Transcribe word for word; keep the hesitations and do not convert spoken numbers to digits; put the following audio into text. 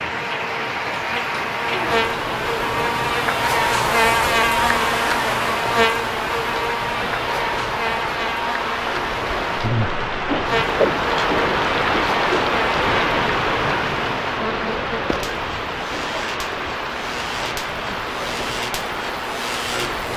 (no speech)